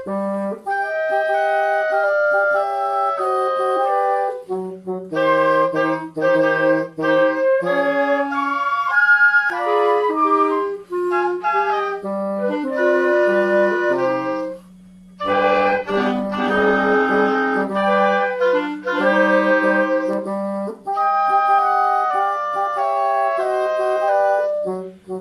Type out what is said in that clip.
(no speech)